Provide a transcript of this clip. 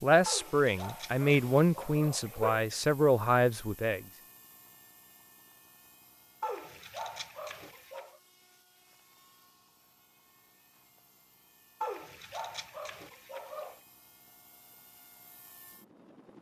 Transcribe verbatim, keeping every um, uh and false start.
Last spring, I made one queen supply several hives with eggs.